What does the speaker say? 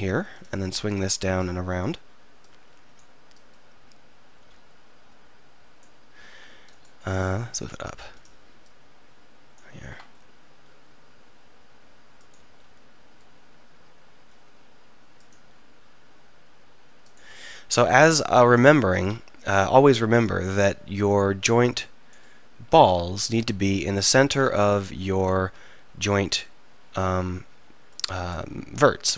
here, and then swing this down and around. Let's move it up. Here. So as remembering, always remember that your joint balls need to be in the center of your joint verts,